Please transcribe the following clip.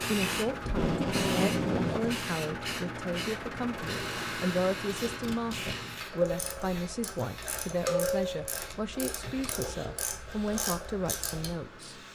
In a short time, Ed, Walker and Harold, with Toby for company, and Dorothy assisting Martha, were left by Mrs. White to their own pleasure, while she excused herself and went off to write some notes.